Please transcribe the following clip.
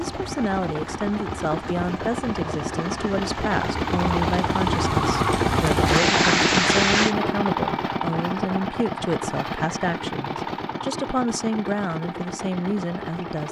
His personality extends itself beyond present existence to what is past only by consciousness, where the will becomes concerned and accountable, owns and imputes to itself past actions, just upon the same ground and for the same reason as it does